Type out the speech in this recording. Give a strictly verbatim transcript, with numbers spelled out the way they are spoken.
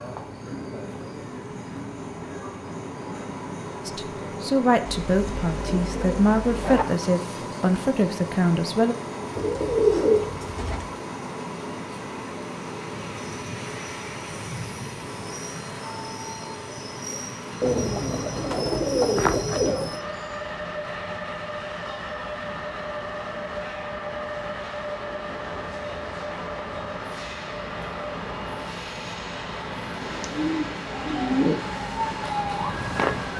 So write to both parties that Margaret felt as if, on Frederick's account as well,